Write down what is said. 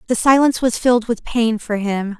The silence was filled with pain for him,